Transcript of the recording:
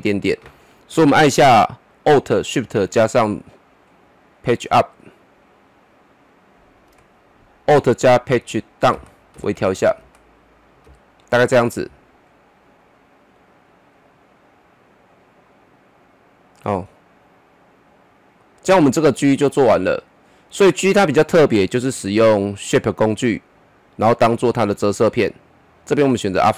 点点，所以我们按一下 Alt、Shift 加上 Page Up，Alt 加 Page Down， 微调一下，大概这样子。哦，这样我们这个 G 就做完了。所以 G 它比较特别，就是使用 Shape 工具，然后当做它的折射片。这边我们选择